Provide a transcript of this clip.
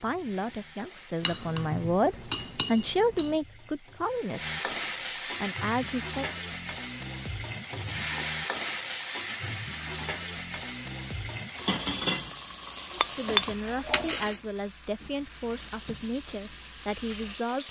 find a lot of youngsters upon my word, and sure to make good colonists. And as he said, to the generosity as well as defiant force of his nature, that he resolved